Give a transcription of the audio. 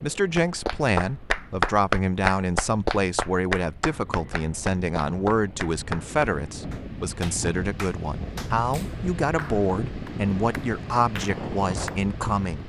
Mr. Jenks' plan of dropping him down in some place where he would have difficulty in sending on word to his Confederates was considered a good one. How you got aboard and what your object was in coming.